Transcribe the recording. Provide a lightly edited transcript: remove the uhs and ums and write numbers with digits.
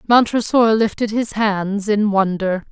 Montresor lifted his hands in wonder.